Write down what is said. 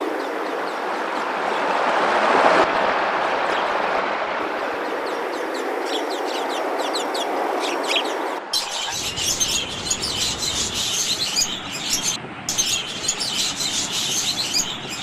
(no speech)